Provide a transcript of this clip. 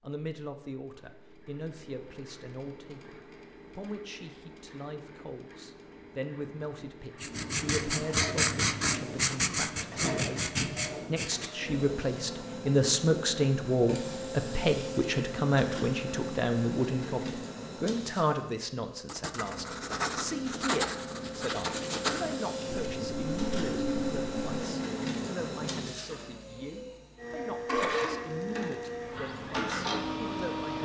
On the middle of the altar, Oenothea placed an old table, upon which she heaped live coals. Then with melted pitch, she repaired the which had become cracked and open. Next she replaced, in the smoke-stained wall, a peg which had come out when she took down the wooden goblet. Growing tired of this nonsense at last, "See here," said I, "did I not purchase it immediately for a price, even though I had insulted you? Did I not purchase immunity for a price, even though I